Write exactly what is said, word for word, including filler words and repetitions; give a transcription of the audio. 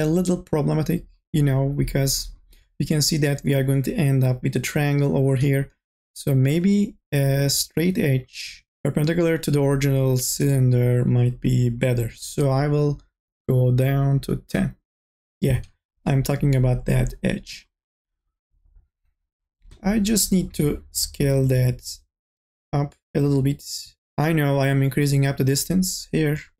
a little problematic, you know, because you can see that we are going to end up with a triangle over here. So maybe a straight edge perpendicular to the original cylinder might be better. So I will go down to ten. Yeah, I'm talking about that edge. I just need to scale that up a little bit. I know I am increasing up the distance here,